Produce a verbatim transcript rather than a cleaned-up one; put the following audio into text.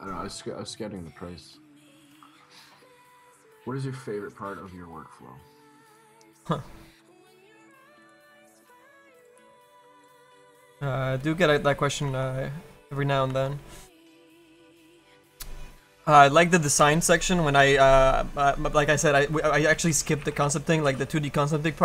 I don't know, I was, I was scouting the price. What is your favorite part of your workflow? Huh. Uh, I do get that question uh, every now and then. Uh, I like the design section when I, uh, uh, like I said, I, I actually skipped the concept thing, like the two D concept thing part.